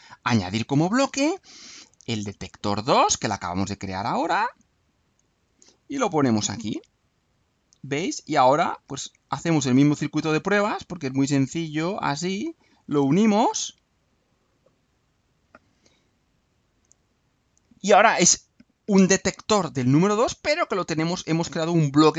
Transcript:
Añadir como bloque el detector 2, que lo acabamos de crear ahora, y lo ponemos aquí. ¿Veis? Y ahora pues hacemos el mismo circuito de pruebas, porque es muy sencillo, así, lo unimos. Y ahora es un detector del número 2, pero que hemos creado un bloque